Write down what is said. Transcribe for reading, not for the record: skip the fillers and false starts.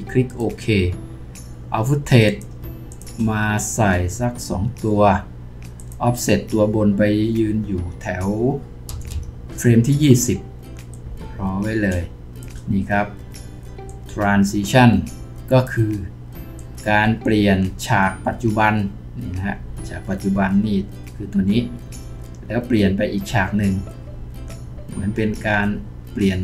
คลิกโอเคเอาฟุตเทจมาใส่สัก2ตัว offset ตัวบนไปยืนอยู่แถวเฟรมที่20รอไว้เลยนี่ครับ transition ก็คือการเปลี่ยนฉากปัจจุบันนี่นะฮะฉากปัจจุบันนี่คือตัวนี้แล้วเปลี่ยนไปอีกฉากหนึ่งเหมือนเป็นการเปลี่ยน